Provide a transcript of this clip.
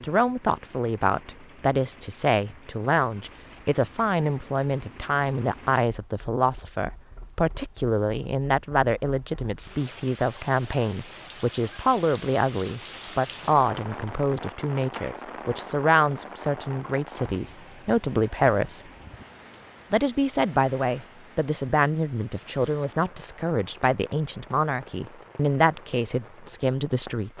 To roam thoughtfully about, that is to say, to lounge, is a fine employment of time in the eyes of the philosopher, particularly in that rather illegitimate species of campaign, which is tolerably ugly, but odd and composed of two natures, which surrounds certain great cities, notably Paris. Let it be said, by the way, that this abandonment of children was not discouraged by the ancient monarchy, and in that case it skimmed the streets.